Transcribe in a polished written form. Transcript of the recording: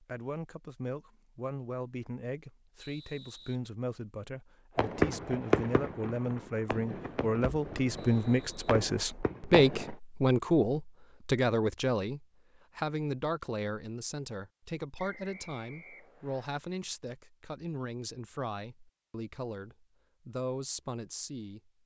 Add 1 cup of milk, 1 well-beaten egg, 3 tablespoons of melted butter, and a teaspoon of vanilla or lemon flavoring, or a level teaspoon of mixed spices. Bake, when cool, together with jelly, having the dark layer in the center. Take a part at a time, roll 1/2 inch thick, cut in rings and fry, colored, those spun at sea,